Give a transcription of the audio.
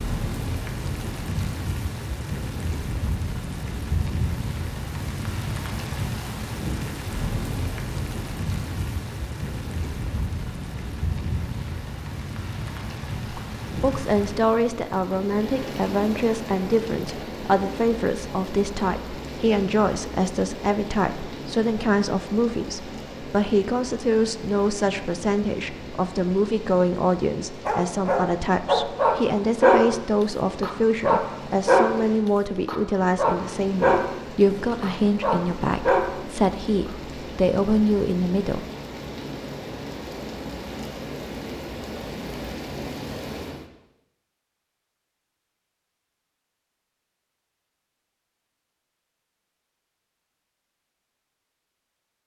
Books and stories that are romantic, adventurous, and different are the favorites of this type. He enjoys, as does every type, certain kinds of movies, but he constitutes no such percentage of the movie-going audience as some other types. He anticipates those of the future as so many more to be utilized in the same way. "You've got a hinge in your back," said he. "They open you in the middle."